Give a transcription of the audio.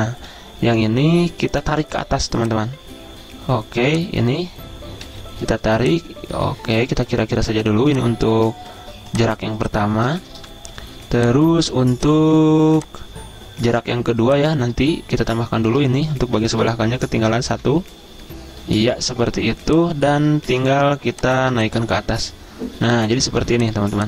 yang ini kita tarik ke atas teman-teman. Oke, ini kita tarik. Oke, kita kira-kira saja dulu. Ini untuk jarak yang pertama. Terus untuk jarak yang kedua ya, nanti kita tambahkan dulu ini untuk bagian sebelah kanannya ketinggalan 1. Iya, seperti itu, dan tinggal kita naikkan ke atas. Nah, jadi seperti ini teman-teman.